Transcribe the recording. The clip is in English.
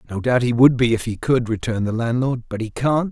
"No doubt he would be if he could," returned the landlord, "but he can't.